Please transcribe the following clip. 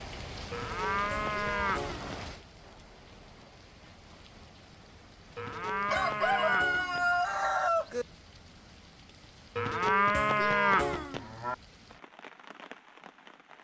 (no speech)